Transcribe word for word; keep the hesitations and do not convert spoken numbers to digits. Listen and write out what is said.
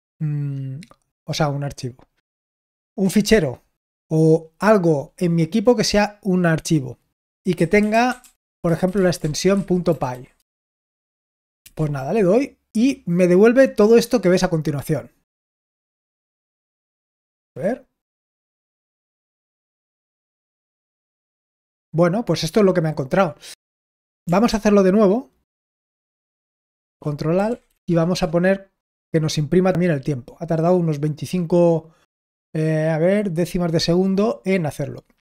mmm, o sea, un archivo, un fichero o algo en mi equipo que sea un archivo y que tenga, por ejemplo, la extensión .py. Pues nada, le doy y me devuelve todo esto que ves a continuación. A ver. Bueno, pues esto es lo que me ha encontrado. Vamos a hacerlo de nuevo. Controlar y vamos a poner que nos imprima también el tiempo. Ha tardado unos veinticinco, eh, a ver, décimas de segundo en hacerlo.